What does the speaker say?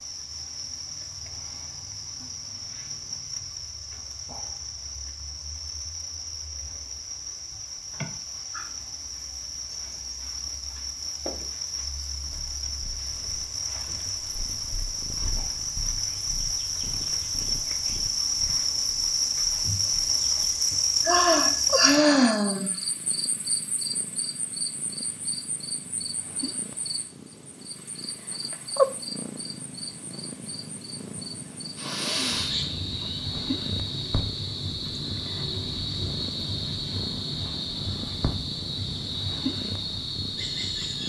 (no speech)